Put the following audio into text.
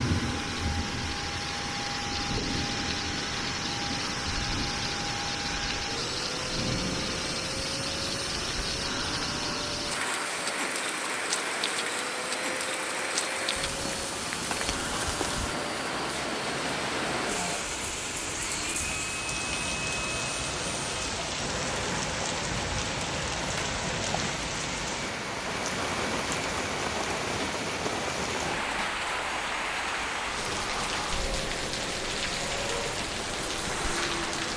(no speech)